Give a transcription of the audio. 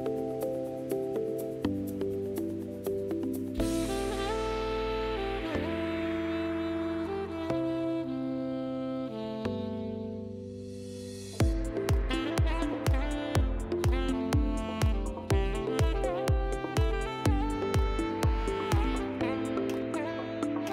(no speech)